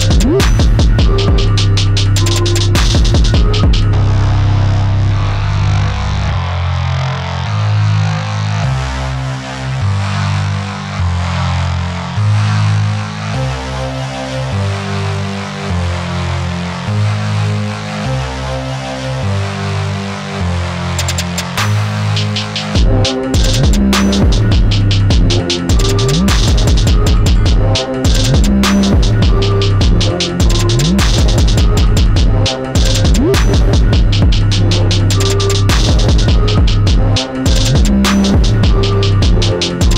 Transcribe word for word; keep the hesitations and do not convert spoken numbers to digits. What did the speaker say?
(no speech)